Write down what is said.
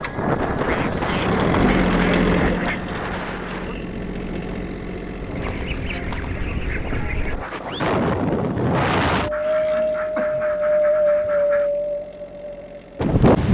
(no speech)